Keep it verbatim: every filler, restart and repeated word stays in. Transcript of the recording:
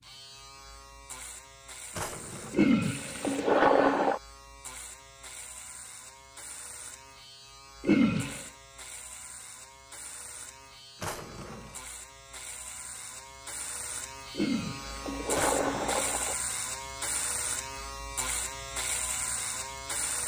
(no speech)